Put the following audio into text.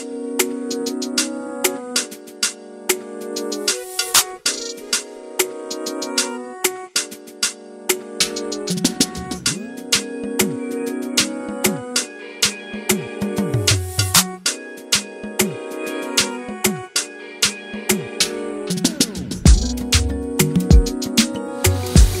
(no speech)